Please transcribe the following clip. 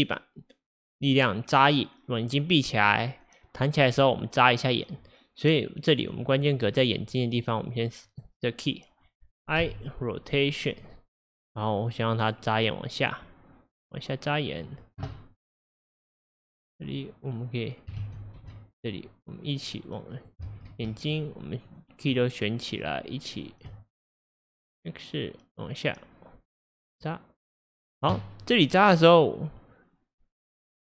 地板力量眨眼，眼睛闭起来，弹起来的时候我们眨一下眼，所以这里我们关键格在眼睛的地方，我们先的 key eye rotation， 然后我先让它眨眼往下眨眼，这里我们可以，这里我们一起往眼睛，我们 key 都选起来，一起 X 往下眨。好，这里眨的时候，